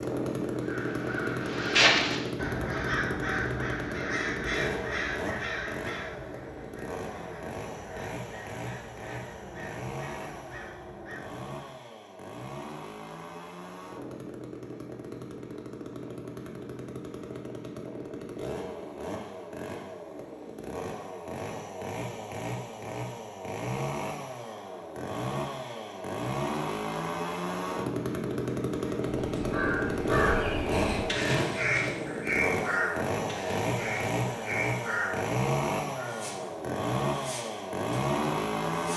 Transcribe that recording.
(no speech)